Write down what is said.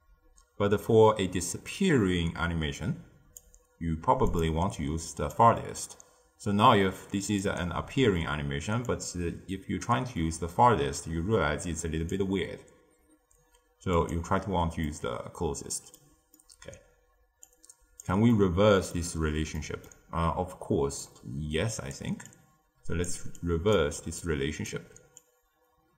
But for a disappearing animation, you probably want to use the farthest. So now if this is an appearing animation, but if you're trying to use the farthest, you realize it's a little bit weird. So you want to use the closest. Okay. Can we reverse this relationship? Of course, yes, I think. So let's reverse this relationship.